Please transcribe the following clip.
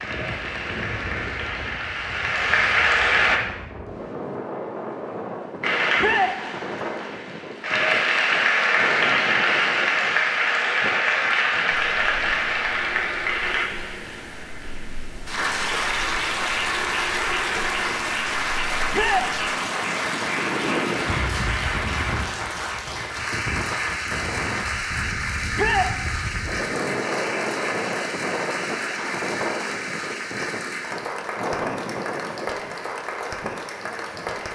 (no speech)